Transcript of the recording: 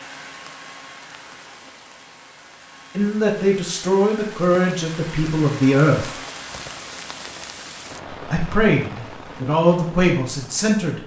In that they destroy the courage of the people of the earth. I prayed that all the Quabos had centered